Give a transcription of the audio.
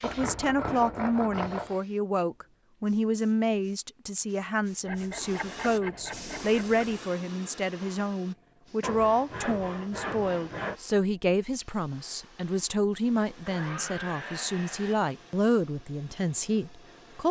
It was 10 o'clock in the morning before he awoke, when he was amazed to see a handsome new suit of clothes laid ready for him instead of his own, which were all torn and spoiled. So he gave his promise, and was told he might then set off as soon as he liked. Glowed with the intense heat,